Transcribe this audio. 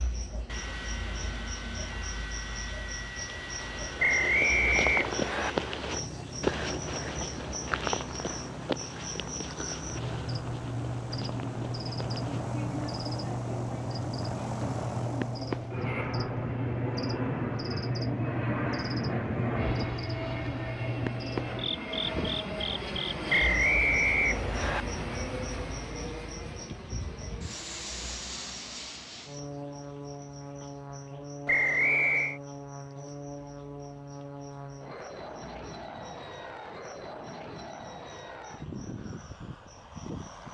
(no speech)